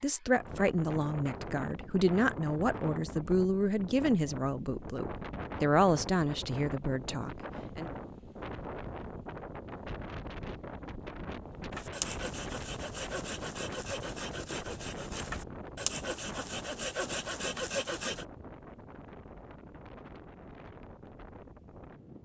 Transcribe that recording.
This threat frightened the long-necked guard, who did not know what orders the Boolooroo had given his royal Bootblue. They were all astonished to hear the bird talk, and